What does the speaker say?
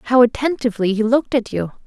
how attentively he looked at you.